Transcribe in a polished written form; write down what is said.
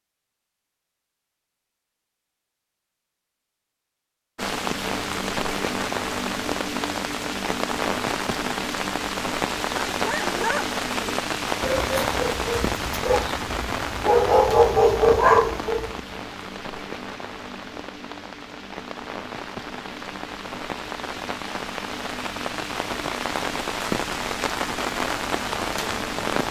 (no speech)